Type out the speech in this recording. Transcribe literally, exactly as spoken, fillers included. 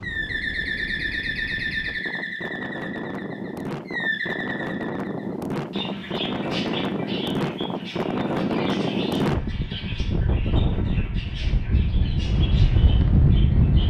(no speech)